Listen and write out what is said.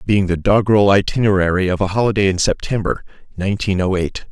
being the doggerel itinerary of a holiday in September 1908.